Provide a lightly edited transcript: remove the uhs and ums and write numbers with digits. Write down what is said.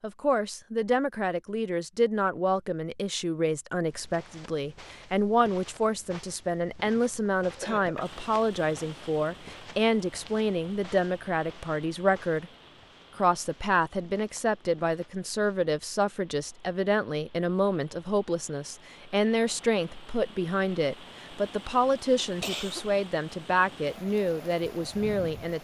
Of course, the Democratic leaders did not welcome an issue raised unexpectedly, and one which forced them to spend an endless amount of time apologizing for and explaining the Democratic Party's record. Cross the path had been accepted by the conservative suffragists evidently in a moment of hopelessness, and their strength put behind it. But the politicians who persuaded them to back it knew that it was merely an